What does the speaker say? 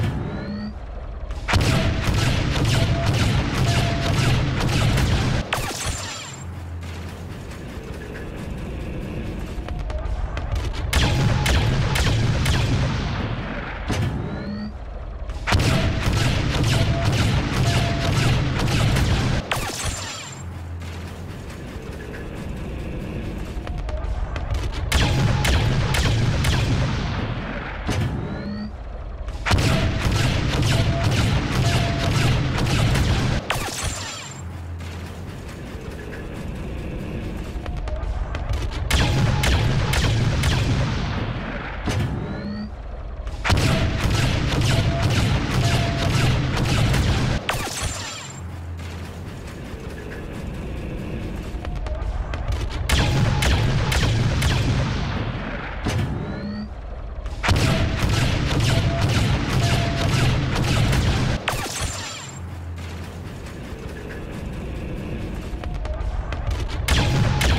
(no speech)